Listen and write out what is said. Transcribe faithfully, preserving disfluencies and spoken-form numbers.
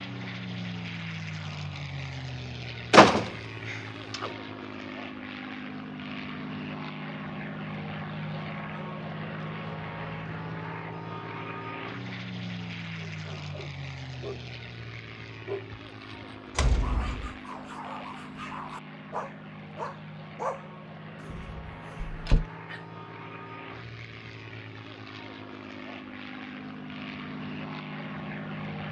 (no speech)